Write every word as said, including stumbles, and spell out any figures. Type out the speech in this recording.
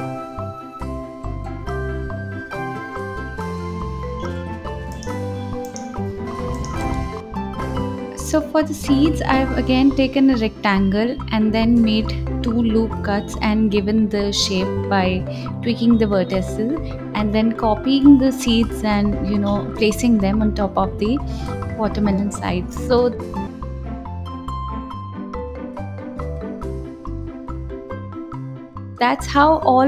So for the seeds, I've again taken a rectangle and then made two loop cuts and given the shape by tweaking the vertices and then copying the seeds and you know placing them on top of the watermelon sides. So that's how all